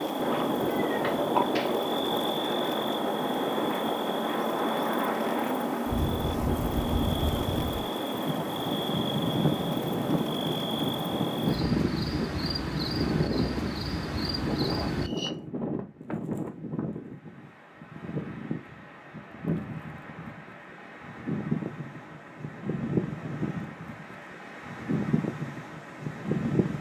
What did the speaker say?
(no speech)